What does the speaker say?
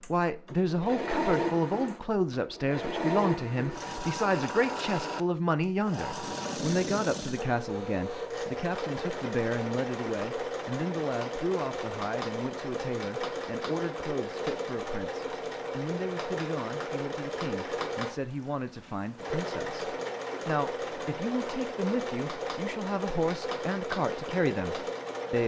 Why, there's a whole cupboard full of old clothes upstairs which belonged to him, besides a great chest full of money yonder." When they got up to the castle again, the captain took the bear and led it away, and then the lad threw off the hide and went to a tailor, and ordered clothes fit for a prince. And when they were fitted on, he went to the king, and said he wanted to find the princess. "Now, if you will take them with you, you shall have a horse and cart to carry them."